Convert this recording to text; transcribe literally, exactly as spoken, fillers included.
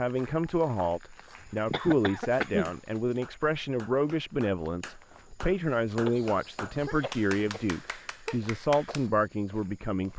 Having come to a halt, now coolly sat down, and with an expression of roguish benevolence, patronizingly watched the tempered fury of Duke, whose assaults and barkings were becoming